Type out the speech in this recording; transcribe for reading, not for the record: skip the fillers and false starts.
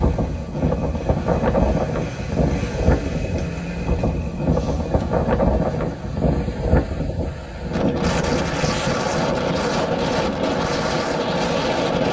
(no speech)